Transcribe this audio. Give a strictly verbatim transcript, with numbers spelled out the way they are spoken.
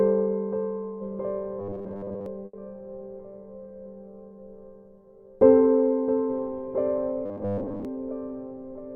(no speech)